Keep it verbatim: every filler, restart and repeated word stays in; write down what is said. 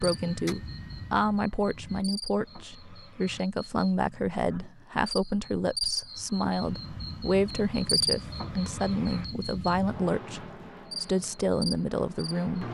broke into. Ah, my porch, my new porch. Grushenka flung back her head, half opened her lips, smiled, waved her handkerchief, and suddenly, with a violent lurch, stood still in the middle of the room.